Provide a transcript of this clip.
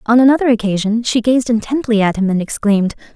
On another occasion, she gazed intently at him and exclaimed,